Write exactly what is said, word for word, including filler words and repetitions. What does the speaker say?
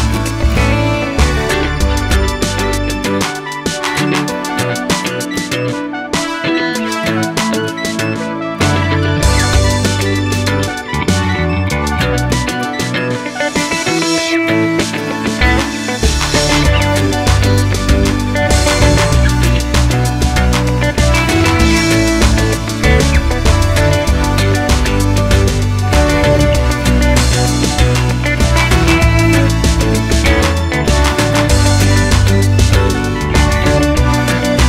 (no speech)